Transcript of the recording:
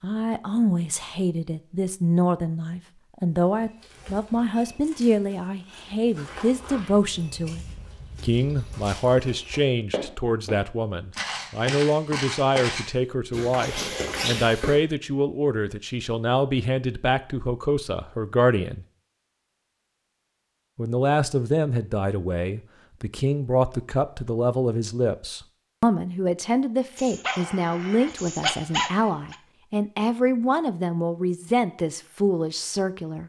I always hated it, this northern life. And though I love my husband dearly, I hated his devotion to it. King, my heart has changed towards that woman. I no longer desire to take her to wife, and I pray that you will order that she shall now be handed back to Hokosa, her guardian. When the last of them had died away, the king brought the cup to the level of his lips. The woman who attended the fete is now linked with us as an ally, and every one of them will resent this foolish circular.